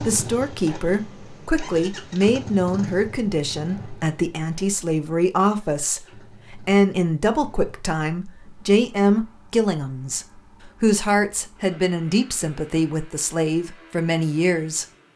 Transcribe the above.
The storekeeper quickly made known her condition at the anti-slavery office, and in double-quick time, J.M. Gillingham's, whose hearts had been in deep sympathy with the slave for many years,